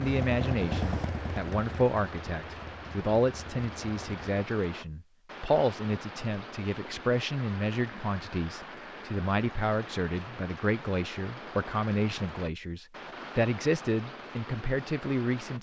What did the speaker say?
the imagination, that wonderful architect, with all its tendencies to exaggeration, palls in its attempt to give expression in measured quantities to the mighty power exerted by the great glacier, or combination of glaciers, that existed in comparatively recent